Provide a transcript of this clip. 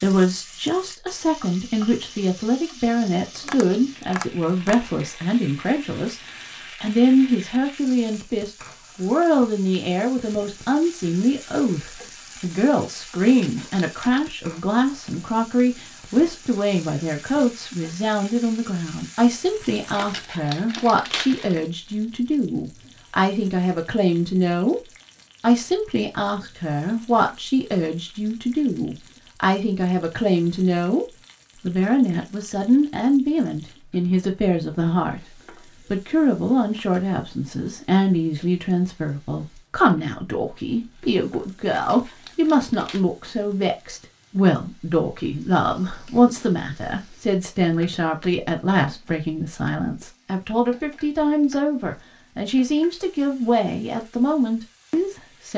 There was just a second in which the athletic baronet stood, as it were, breathless and incredulous, and then his Herculean fist whirled in the air with a most unseemly oath. The girls screamed, and a crash of glass and crockery, whisked away by their coats, resounded on the ground. I simply asked her what she urged you to do. I think I have a claim to know. I simply asked her what she urged you to do. I think I have a claim to know. The baronet was sudden and vehement in his affairs of the heart, but curable on short absences, and easily transferable. "Come now, Dorkie, be a good girl. You must not look so vexed." "Well, Dorkie, love, what's the matter?" said Stanley sharply, at last breaking the silence. "I've told her 50 times over, and she seems to give way at the moment."